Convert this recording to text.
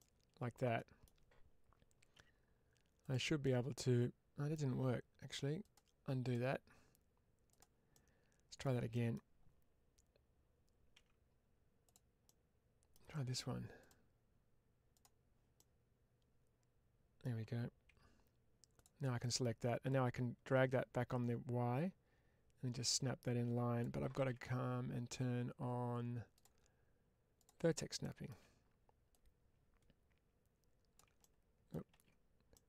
like that. I should be able to... Oh, that didn't work, actually. Undo that. Let's try that again. Try this one. There we go. Now I can select that, and now I can drag that back on the Y and just snap that in line, but I've got to come and turn on vertex snapping. Oh.